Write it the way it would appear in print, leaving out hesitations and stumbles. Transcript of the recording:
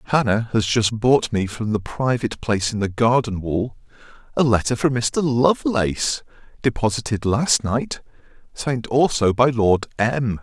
Hannah has just brought me from the private place in the garden wall a letter from Mr. Lovelace, deposited last night, signed also by Lord M.